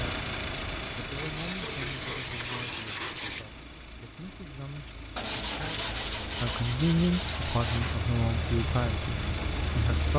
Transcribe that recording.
This is damage. How convenient, the party of no one to retire to, and had stopped